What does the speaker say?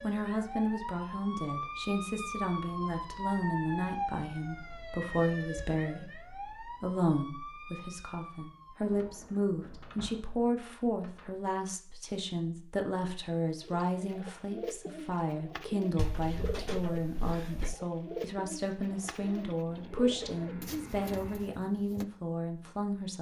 When her husband was brought home dead, she insisted on being left alone in the night by him before he was buried, alone with his coffin. Her lips moved, and she poured forth her last petitions that left her as rising flakes of fire kindled by her pure and ardent soul. She thrust open the swing door, pushed in, sped over the uneven floor, and flung herself